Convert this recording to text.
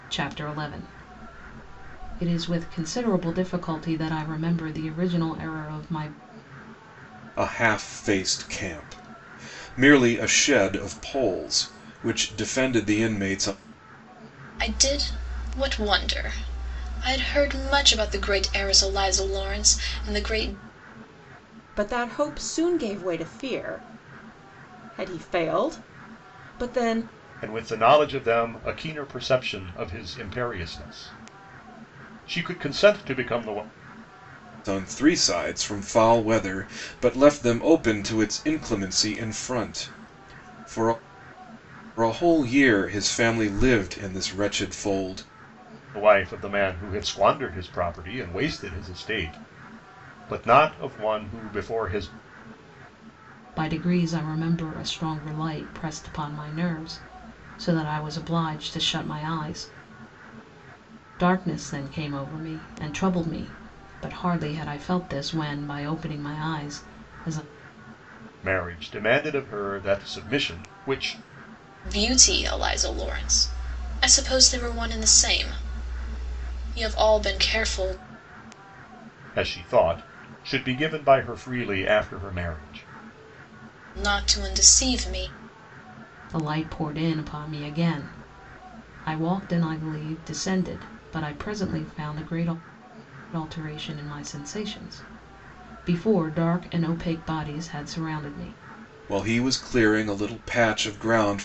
Chapter 11. It is with considerable difficulty that I remember the original error of my... A half-faced camp. Merely a shed of poles, which defended the inmates... I did? What wonder? I had heard much about the great heiress Eliza Lawrence, and the great... But that hope soon gave way to fear. Had he failed? But then... And with the knowledge of them, a keener perception of his imperiousness. She could consent to become the one... on 3 sides from foul weather, but left them open to its inclemency in front. For a whole year his family lived in this wretched fold. The wife of the man who had squandered his property and wasted his estate, but not of one who before his... By degrees I remember a stronger light pressed upon my nerves, so that I was obliged to shut my eyes. Darkness then came over me, and troubled me, but hardly had I felt this when, by opening my eyes, as a... Marriage demanded of her that submission which... Beauty, Eliza Lawrence. I suppose they were one and the same. You have all been careful... As she thought, should be given by her freely after her marriage. Not to undeceive me. The light poured in upon me again. I walked and I believe descended, but I presently found a great alteration in my sensations. Before, dark and opaque bodies had surrounded me, while he was clearing a little patch of ground